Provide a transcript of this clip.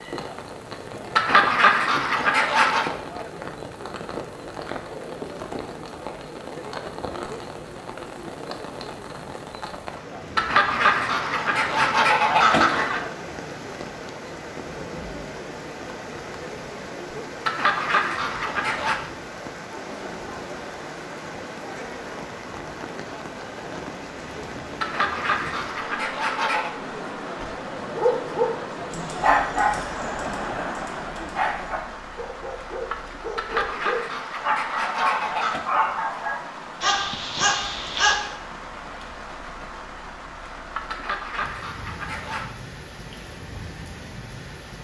(no speech)